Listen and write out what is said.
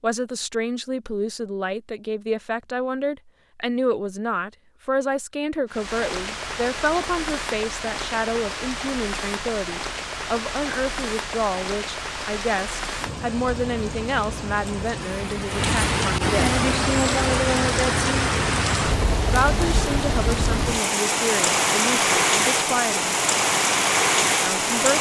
Was it the strangely pellucid light that gave the effect, I wondered? I knew it was not, for as I scanned her covertly, there fell upon her face that shadow of inhuman tranquility, of unearthly withdrawal which, I guessed, had more than anything else maddened Ventnor into his attack upon the dead. About her seemed to hover something of the ethereal, elusive, and disquieting. Sounds from birth